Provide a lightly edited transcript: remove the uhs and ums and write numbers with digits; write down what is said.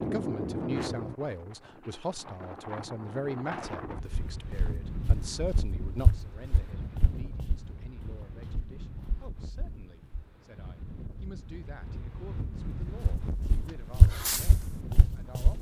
The government of New South Wales was hostile to us on the very matter of the fixed period, and certainly would not surrender him in obedience to any law of extradition. "Oh, certainly," said I. "He must do that in accordance with the law, to be rid of our own men, and our